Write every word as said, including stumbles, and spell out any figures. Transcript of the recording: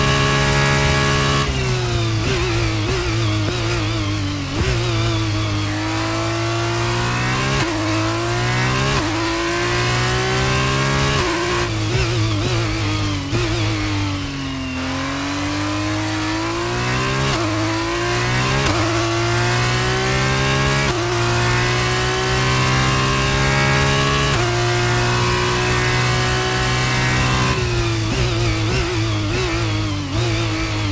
(no speech)